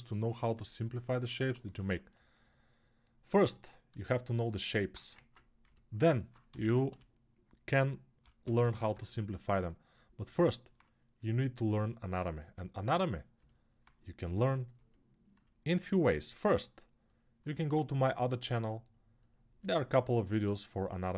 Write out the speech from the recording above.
to know how to simplify the shapes that you make. First, you have to know the shapes. Then you can learn how to simplify them. But first, you need to learn anatomy. And anatomy you can learn in few ways. First, you can go to my other channel. There are a couple of videos for anatomy.